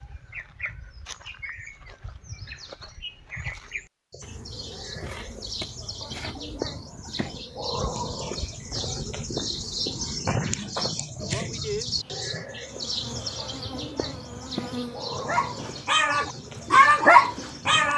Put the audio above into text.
(no speech)